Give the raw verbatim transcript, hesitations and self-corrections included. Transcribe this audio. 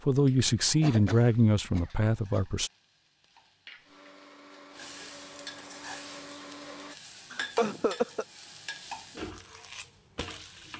For though you succeed in dragging us from the path of our pursuit,